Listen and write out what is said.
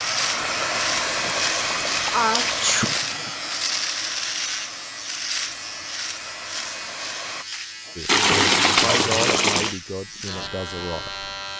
By God, maybe God, when it does alright.